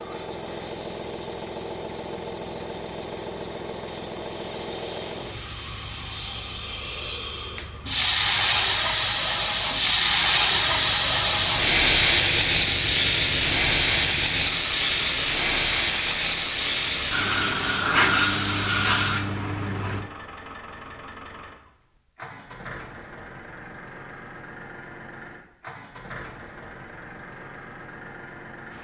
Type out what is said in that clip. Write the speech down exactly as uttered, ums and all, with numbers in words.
(no speech)